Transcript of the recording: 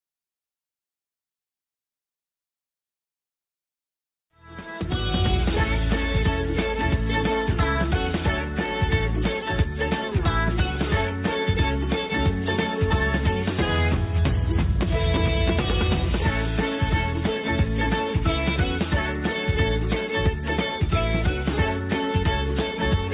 (no speech)